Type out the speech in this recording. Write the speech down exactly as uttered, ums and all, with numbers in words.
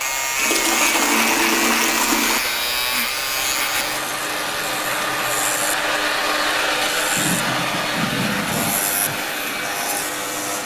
(no speech)